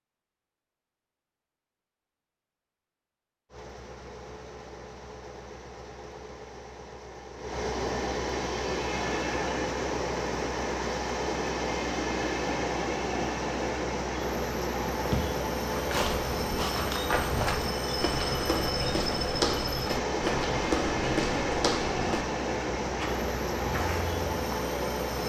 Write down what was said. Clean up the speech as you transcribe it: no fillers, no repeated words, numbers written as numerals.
(no speech)